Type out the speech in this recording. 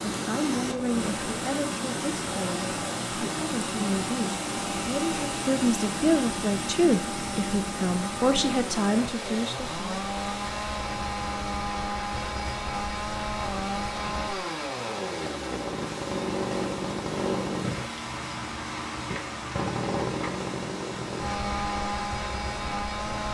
I'm wondering if you ever feel this color, whatever it may be. Maybe it brings the feeling of break too, if he'd come, before she had time to finish the song.